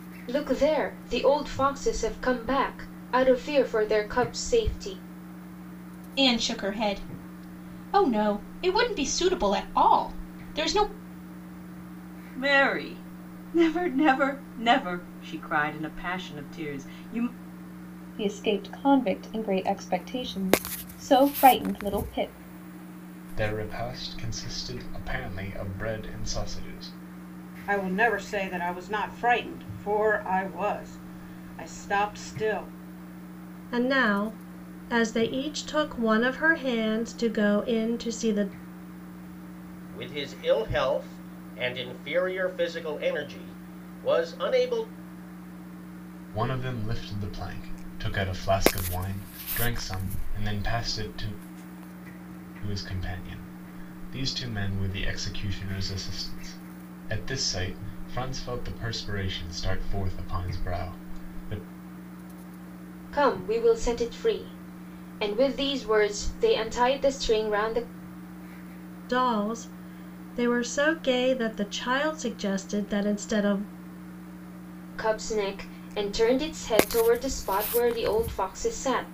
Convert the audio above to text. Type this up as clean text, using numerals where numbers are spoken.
Look there, the old foxes have come back, out of fear for their cubs' safety." Anne shook her head. "Oh no, it wouldn't be suitable at all. There's no—" "Mary, never, never, never," she cried in a passion of tears. "You—" The escaped convict in Great Expectations so frightened little Pip. Their repast consisted apparently of bread and sausages. "I will never say that I was not frightened, for I was. I stopped still." And now, as they each took one of her hands to go in to see the... with his ill health and inferior physical energy, was unable... One of them lifted the plank, took out a flask of wine, drank some, and then passed it to his companion. These two men were the executioner's assistants. At this sight, Franz felt the perspiration start forth upon his brow. "Come, we will set it free." And with these words, they untied the string round the dolls. They were so gay that the child suggested that instead of cub's neck, and turned its head toward the spot where the old foxes sat.